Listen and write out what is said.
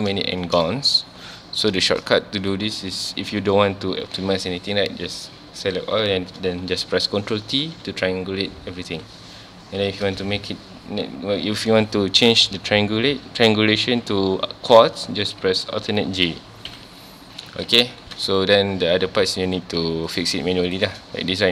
many n-gons. So the shortcut to do this is, if you don't want to optimize anything, right, just select all and then just press Ctrl T to triangulate everything. And then if you want to make it, if you want to change the triangulation to quads, just press alternate J. Okay, so then the other parts you need to fix it manually lah, like this, right?